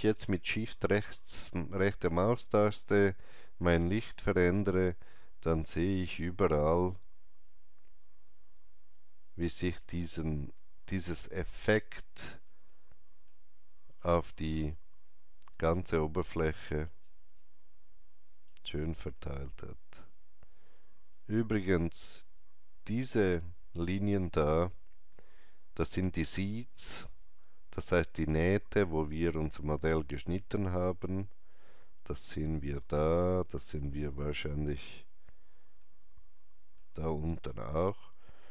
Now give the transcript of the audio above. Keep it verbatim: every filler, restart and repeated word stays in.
jetzt mit Shift rechts, rechte Maustaste mein Licht verändere, dann sehe ich überall, wie sich diesen, dieses Effekt auf die ganze Oberfläche schön verteilt hat. Übrigens, diese Linien da, das sind die Seeds, das heißt die Nähte, wo wir unser Modell geschnitten haben. Das sehen wir da, das sehen wir wahrscheinlich da unten auch.